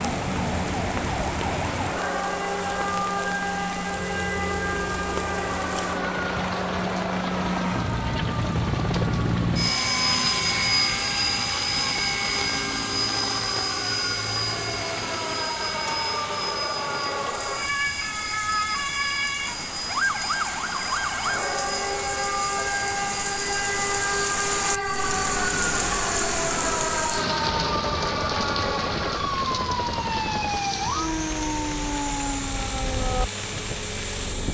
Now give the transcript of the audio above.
(no speech)